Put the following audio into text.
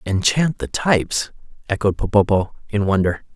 "Enchant the types?" echoed Popopo in wonder.